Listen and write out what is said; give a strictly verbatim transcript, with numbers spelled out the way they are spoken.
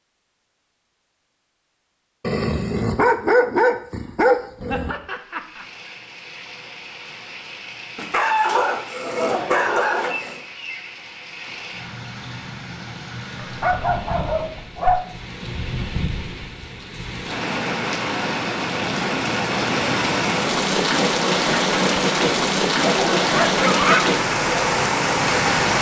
(no speech)